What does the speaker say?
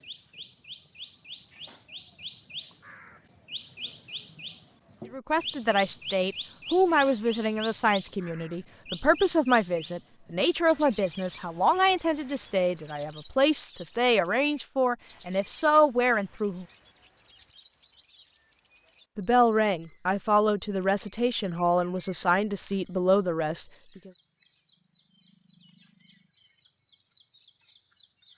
It requested that I state whom I was visiting in the science community, the purpose of my visit, the nature of my business, how long I intended to stay, did I have a place to stay arranged for, and if so, where and through whom. The bell rang. I followed to the recitation hall and was assigned a seat below the rest, because